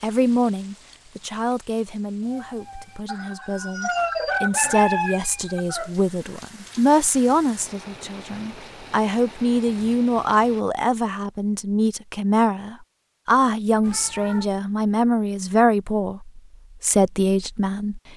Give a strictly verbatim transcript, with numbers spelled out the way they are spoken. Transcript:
Every morning, the child gave him a new hope to put in his bosom, instead of yesterday's withered one. Mercy on us, little children. I hope neither you nor I will ever happen to meet a chimera. Ah, young stranger, my memory is very poor, said the aged man,